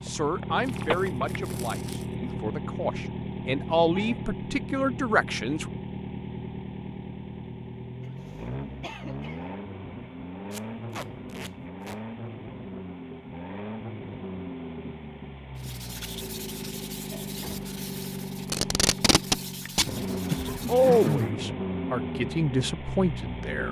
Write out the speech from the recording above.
Sir, I'm very much obliged to you for the caution, and I'll leave particular directions. Always are getting disappointed there.